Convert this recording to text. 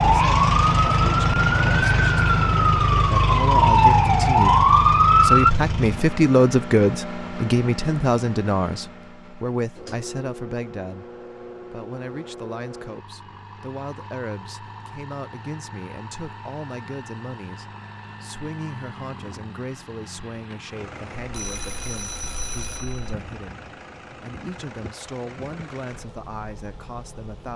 So he packed me 50 loads of goods and gave me 10,000 dinars, wherewith I set out for Baghdad. But when I reached the lion's copse, the wild Arabs came out against me and took all my goods and monies, swinging her haunches and gracefully swaying her shape, the handiwork of him whose ruins are hidden. And each of them stole one glance of the eyes that cost them 1,000